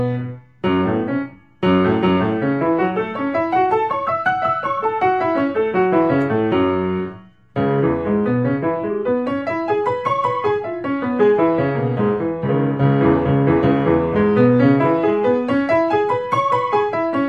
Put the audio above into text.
(no speech)